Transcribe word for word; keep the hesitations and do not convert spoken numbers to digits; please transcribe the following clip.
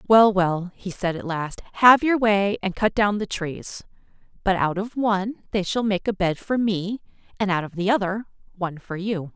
"Well, well," he said at last, "have your way and cut down the trees. But out of one they shall make a bed for me, and out of the other one for you."